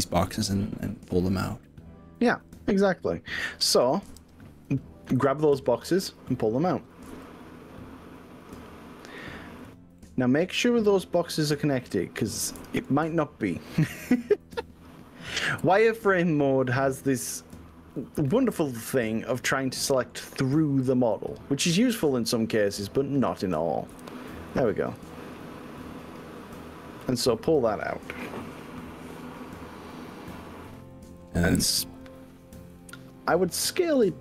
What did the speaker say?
boxes and pull them out. Yeah, exactly. So grab those boxes and pull them out. Now make sure those boxes are connected, because it might not be. Wireframe mode has this wonderful thing of trying to select through the model, which is useful in some cases, but not in all. There we go. And so pull that out. And I would scale it